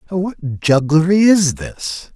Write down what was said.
What jugglery is this?